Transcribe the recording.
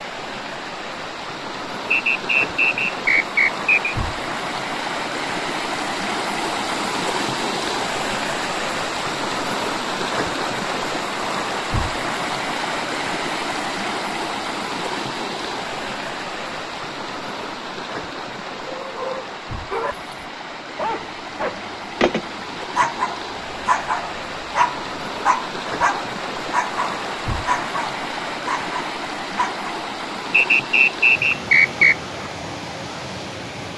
(no speech)